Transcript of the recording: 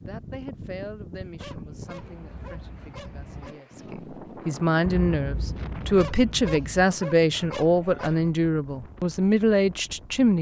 That they had failed of their mission was something that fretted Viktor Vassilyevsky, his mind and nerves, to a pitch of exacerbation all but unendurable. It was the middle-aged chimney